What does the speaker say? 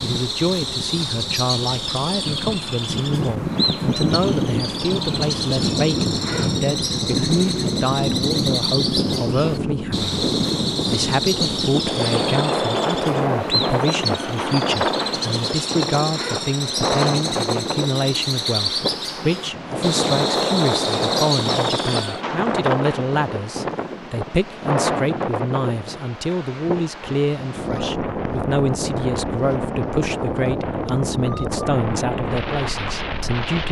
It is a joy to see her childlike pride and confidence in them all, and to know that they have filled the place less vacant than dead with whom have died all her hopes of earthly happiness. This habit of thought may account for the utter want of provision for the future, and the disregard for things pertaining to the accumulation of wealth, which often strikes curiously the foreigners in Japan. Mounted on little ladders, they pick and scrape with knives until the wall is clear and fresh, with no insidious growth to push the great uncemented stones out of their places.